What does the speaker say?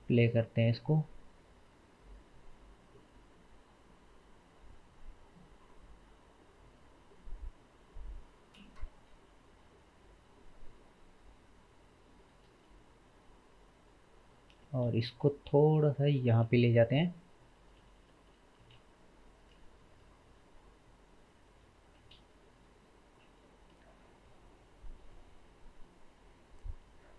Play करते हैं इसको। और इसको थोड़ा सा यहाँ पे ले जाते हैं।